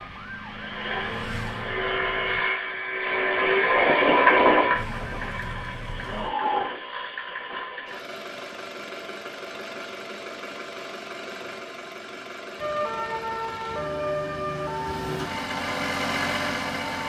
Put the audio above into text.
(no speech)